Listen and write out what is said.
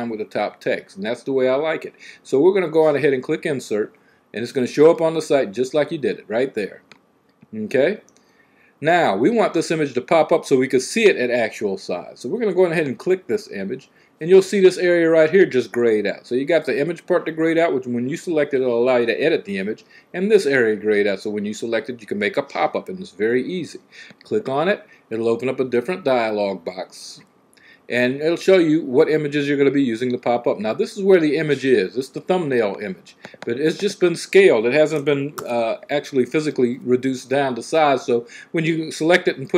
with the top text, and that's the way I like it. So we're going to go on ahead and click Insert, and it's going to show up on the site just like you did it right there. Okay? Now we want this image to pop up so we can see it at actual size. So we're going to go ahead and click this image, and you'll see this area right here just grayed out. So you got the image part to grayed out, which when you select it, it'll allow you to edit the image, and this area grayed out. So when you select it, you can make a pop-up, and it's very easy. Click on it, it'll open up a different dialog box, and it'll show you what images you're going to be using to pop up. Now this is where the image is. It's the thumbnail image, but it's just been scaled. It hasn't been actually physically reduced down to size, so when you select it and put